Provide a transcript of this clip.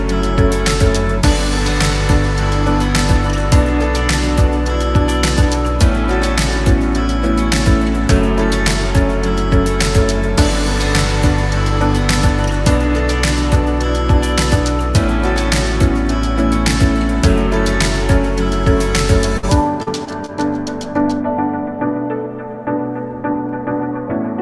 (no speech)